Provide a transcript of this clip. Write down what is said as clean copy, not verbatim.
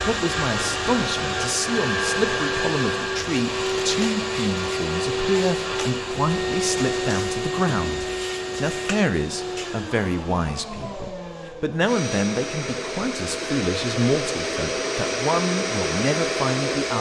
What was my astonishment to see on the slippery column of the tree 2 human forms appear and quietly slip down to the ground. Now fairies are very wise people, but now and then they can be quite as foolish as mortal folk that one will never find the other.